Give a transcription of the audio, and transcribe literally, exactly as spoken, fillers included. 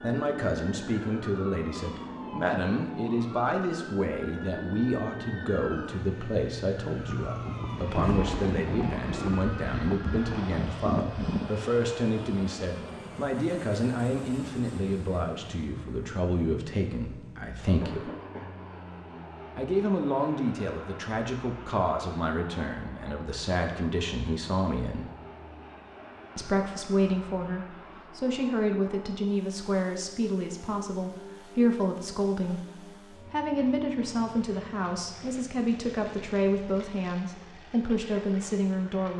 Then my cousin, speaking to the lady, said, "Madam, it is by this way that we are to go to the place I told you of." Upon which the lady advanced and went down, and the prince began to follow. But first, turning to me, said, "My dear cousin, I am infinitely obliged to you for the trouble you have taken. I thank you." I gave him a long detail of the tragical cause of my return, and of the sad condition he saw me in. His breakfast waiting for her, so she hurried with it to Geneva Square as speedily as possible, fearful of the scolding. Having admitted herself into the house, Missus Kebby took up the tray with both hands and pushed open the sitting-room door